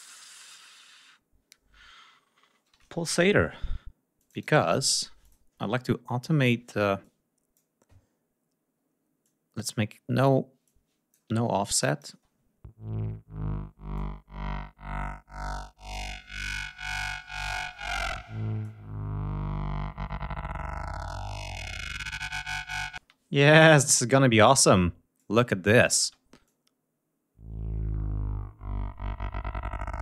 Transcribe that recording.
Pulsator, because I'd like to automate. Let's make no offset. Yes, this is gonna be awesome. Look at this.